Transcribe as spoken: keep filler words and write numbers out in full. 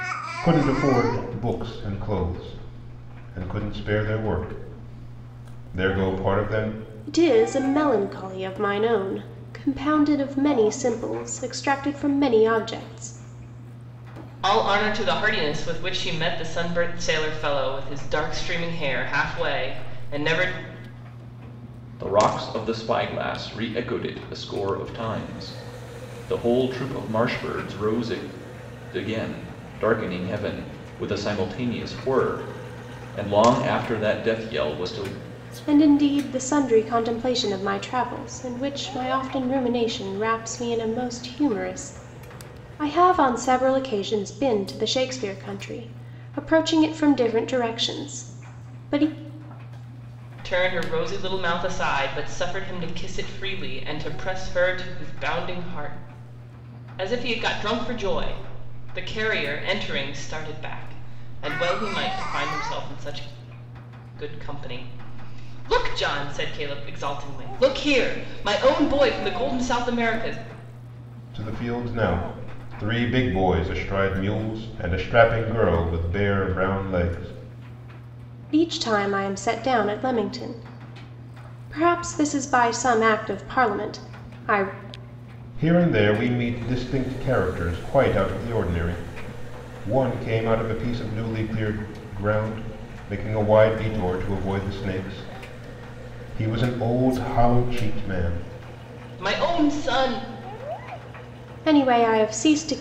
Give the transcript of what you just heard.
couldn't afford books and clothes, and couldn't spare their work. There go part of them. 'Tis a melancholy of mine own, compounded of many simples, extracted from many objects. All honor to the hardiness with which he met the sunburnt sailor fellow with his dark streaming hair halfway, and never... The rocks of the spyglass re-echoed it a score of times. The whole troop of marsh birds rose it again, darkening heaven with a simultaneous whir, and long after that death yell was still... And indeed the sundry contemplation of my travels, in which my often rumination wraps me in a most humorous... I have on several occasions been to the Shakespeare country, approaching it from different directions, but he turned her rosy little mouth aside, but suffered him to kiss it freely, and to press her to his bounding heart, as if he had got drunk for joy. The carrier, entering, started back, and well he might to find himself in such good company. "Look, John," said Caleb exultingly, "look here, my own boy from the golden South Americas." To the fields now. Three big boys astride mules, and a strapping girl with bare brown legs. Each time I am set down at Leamington. Perhaps this is by some act of Parliament. I... Here and there we meet distinct characters quite out of the ordinary. One came out of a piece of newly cleared ground, making a wide detour to avoid the snakes. He was an old, hollow-cheeked man. "My own son!" Anyway, I have ceased to